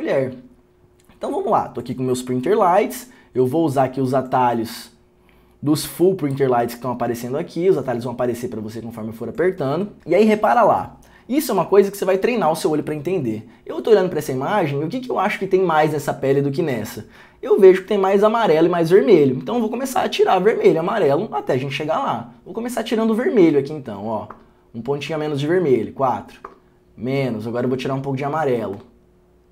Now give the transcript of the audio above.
mulher. Então vamos lá, tô aqui com meus printer lights, eu vou usar aqui os atalhos dos full printer lights que estão aparecendo aqui, os atalhos vão aparecer para você conforme eu for apertando. E aí repara lá, isso é uma coisa que você vai treinar o seu olho para entender. Eu tô olhando para essa imagem e o que eu acho que tem mais nessa pele do que nessa? Eu vejo que tem mais amarelo e mais vermelho, então eu vou começar a tirar vermelho e amarelo até a gente chegar lá. Vou começar tirando o vermelho aqui então, ó, um pontinho a menos de vermelho, 4, menos, agora eu vou tirar um pouco de amarelo,